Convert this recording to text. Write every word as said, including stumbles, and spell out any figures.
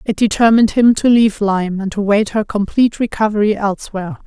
It determined him to leave Lyme and await her complete recovery elsewhere.